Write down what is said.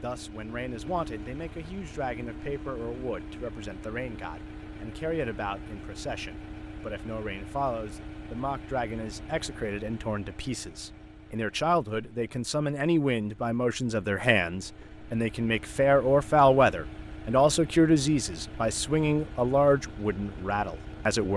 Thus, when rain is wanted, they make a huge dragon of paper or wood to represent the rain god, and carry it about in procession. But if no rain follows, the mock dragon is execrated and torn to pieces. In their childhood, they can summon any wind by motions of their hands, and they can make fair or foul weather, and also cure diseases by swinging a large wooden rattle, as it were.